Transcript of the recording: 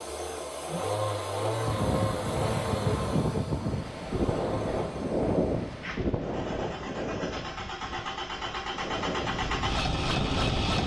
(no speech)